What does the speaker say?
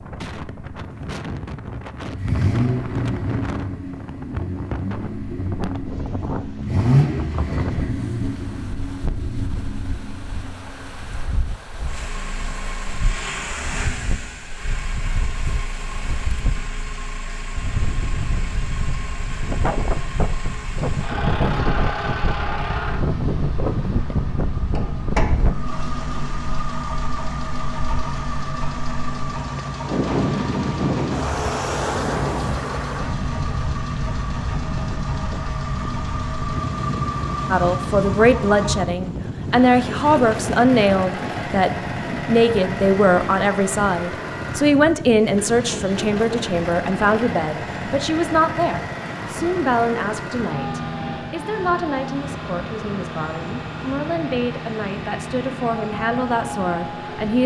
For the great bloodshedding, and their hauberks unnailed, that naked they were on every side. So he went in and searched from chamber to chamber, and found her bed, but she was not there. Soon Balin asked a knight, "Is there not a knight in this court whose name is Balin?" Merlin bade a knight that stood before him handle that sword, and he